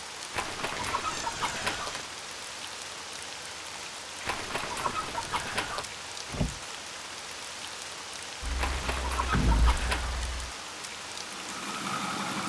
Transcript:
(no speech)